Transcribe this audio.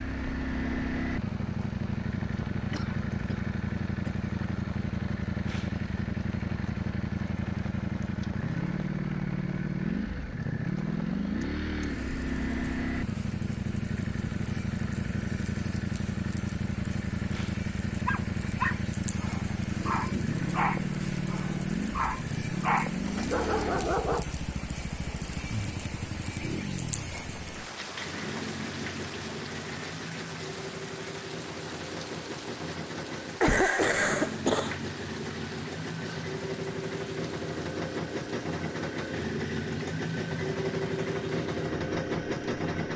(no speech)